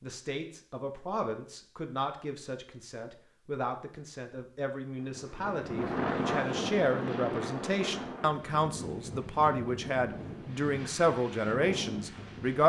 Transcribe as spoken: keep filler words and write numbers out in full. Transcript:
The state of a province could not give such consent without the consent of every municipality which had a share in the representation. Town councils, the party which had, during several generations, regarded